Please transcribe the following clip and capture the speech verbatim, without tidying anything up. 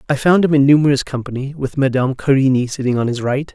I found him in numerous company, with Madame Carini sitting on his right,